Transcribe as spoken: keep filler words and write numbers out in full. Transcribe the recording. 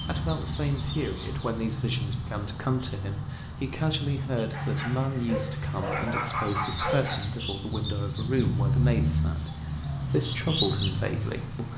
At about the same period, when these visions began to come to him, he casually heard that a man used to come and expose his person before the window of a room where the maids sat. This troubled him vaguely,